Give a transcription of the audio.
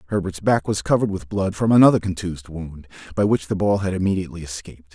Herbert's back was covered with blood from another contused wound, by which the ball had immediately escaped.